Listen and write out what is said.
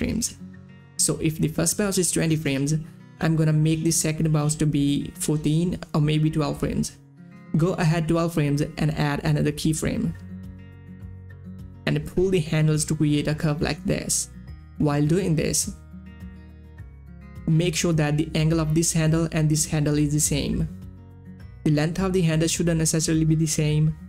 frames. So if the first bounce is 20 frames, I'm gonna make the second bounce to be 14 or maybe 12 frames. Go ahead 12 frames and add another keyframe. And pull the handles to create a curve like this. While doing this, make sure that the angle of this handle and this handle is the same. The length of the handle shouldn't necessarily be the same,